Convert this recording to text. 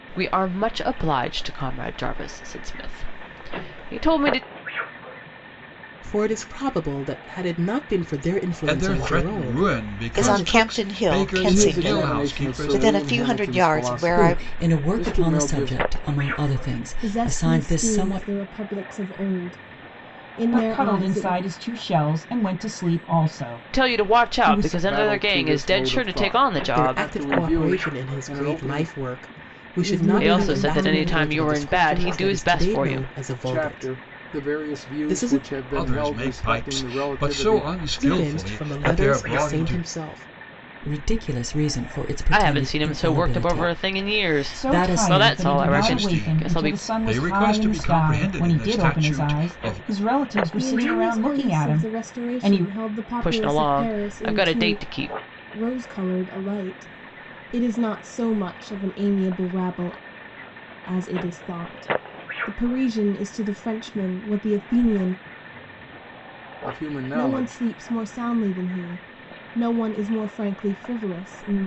"We are much obliged to Comrade Jarvis," said Psmith. "He told me to " For it is probable that had it not been for their influence on Jerome, is on Campden Hill, Kensington, within a few hundred yards of where I... In a work upon the subject, among other things, assigned this somewhat... The republics of old. I cuddled inside his 2 shells and went to sleep also. Tell you to watch out because another gang is dead sure to take on the job. Their active cooperation in his great life work. We should not. He also said that any time you were in bad, he'd do his best for you. As a Vulgate. The various views which have been held respecting the relativity but so unskillfully from the letters of the saint himself. Ridiculous reason for its pretended I haven't seen him so worked up over a thing in years. So well, that's all I reckon. Guess I'll be... They request to be comprehended when he did open his eyes. His relatives were sitting around looking at him, and he pushing along. I've got a date to keep. Rose-colored alight. It is not so much of an amiable rabble as it is thought. The Parisian is to the Frenchman what the Athenian of human knowledge. No one sleeps more soundly than he. No one is more frankly frivolous in